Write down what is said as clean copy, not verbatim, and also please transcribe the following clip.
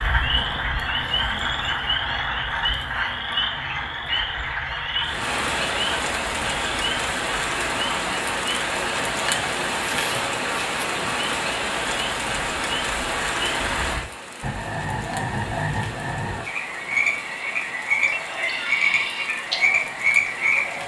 (no speech)